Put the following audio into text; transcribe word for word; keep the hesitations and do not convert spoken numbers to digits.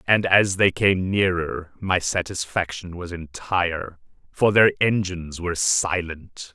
and as they came nearer, my satisfaction was entire, for their engines were silent,